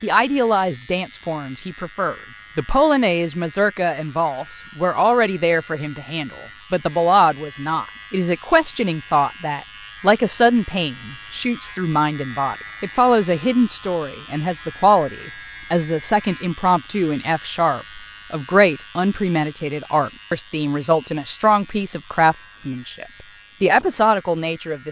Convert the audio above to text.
He idealized dance forms he preferred. The Polonaise, mazurka, and valse were already there for him to handle, but the ballade was not. It is a questioning thought that, like a sudden pain, shoots through mind and body. It follows a hidden story and has the quality, as the second impromptu in F sharp, of great, unpremeditated art. The first theme results in a strong piece of craftsmanship. The episodical nature of this